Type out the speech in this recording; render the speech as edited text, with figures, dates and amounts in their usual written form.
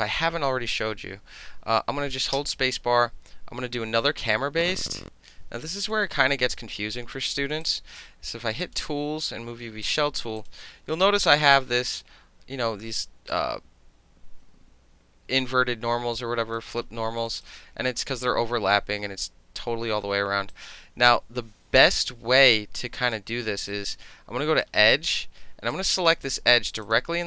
I haven't already showed you. I'm going to just hold spacebar. I'm going to do another camera based. Now this is where it kind of gets confusing for students. So if I hit tools and move UV shell tool, you'll notice I have this, these inverted normals or whatever, flip normals, and it's because they're overlapping and it's totally all the way around. Now the best way to kind of do this is I'm going to go to edge and I'm going to select this edge directly in